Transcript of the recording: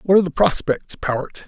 What are the prospects, Powart?